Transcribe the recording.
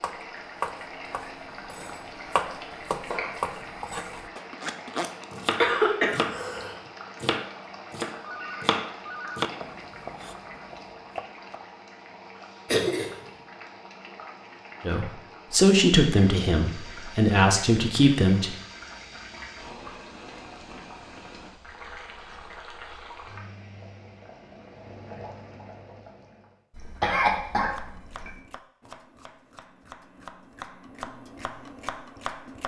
So she took them to him and asked him to keep them.